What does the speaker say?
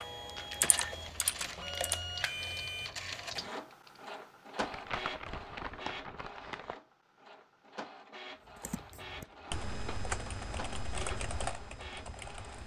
(no speech)